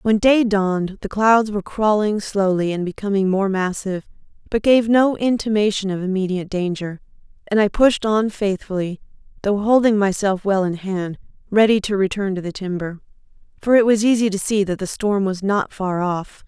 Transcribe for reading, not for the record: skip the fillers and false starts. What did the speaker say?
When day dawned, the clouds were crawling slowly and becoming more massive, but gave no intimation of immediate danger, and I pushed on faithfully, though holding myself well in hand, ready to return to the timber. For it was easy to see that the storm was not far off.